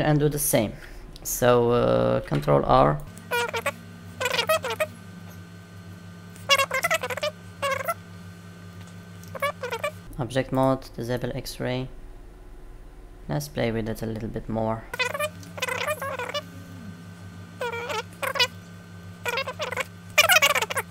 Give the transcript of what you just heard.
and do the same. So Control R. Object mode, disable X-ray. Let's play with it a little bit more.